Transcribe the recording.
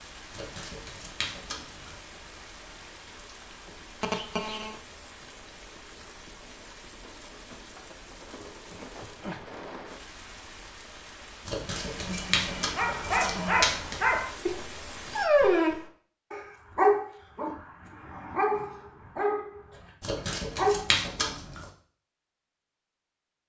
(no speech)